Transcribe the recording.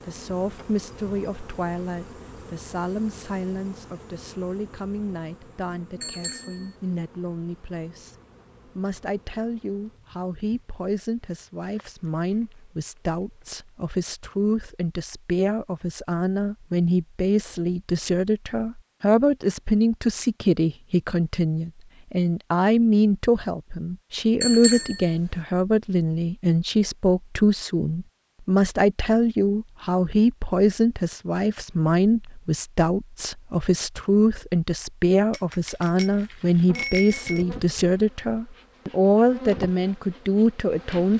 the soft mystery of twilight, the solemn silence of the slowly coming night daunted Catherine in that lonely place. Must I tell you how he poisoned his wife's mind with doubts of his truth and despair of his honor when he basely deserted her? "Herbert is pinning to see Kitty," he continued, "and I mean to help him." She alluded again to Herbert Linley, and she spoke too soon. "Must I tell you how he poisoned his wife's mind with doubts of his truth and despair of his honor when he basely deserted her? All that a man could do to atone